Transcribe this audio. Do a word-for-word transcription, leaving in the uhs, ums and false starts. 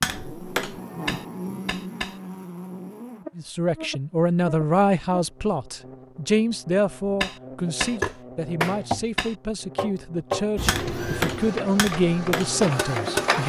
Insurrection or another Rye House plot. James therefore conceived that he might safely persecute the church if he could only gain the dissenters.